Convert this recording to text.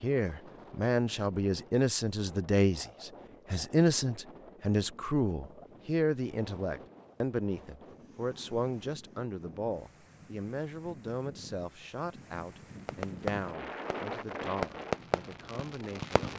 Here man shall be as innocent as the daisies, as innocent and as cruel. Here the intellect, and beneath it, for it swung just under the ball, the immeasurable dome itself shot out and down into the dawn like a combination of